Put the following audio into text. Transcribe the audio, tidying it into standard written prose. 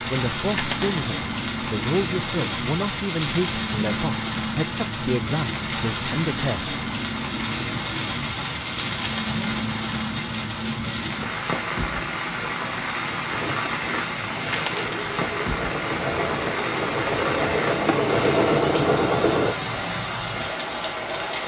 When the frost springs in, the rolls of silk were not even taken from their pots, except to be examined with tender care.